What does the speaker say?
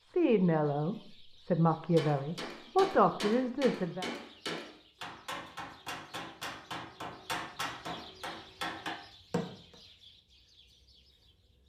"See, Nello," said Machiavelli, "what doctor is this advantage?"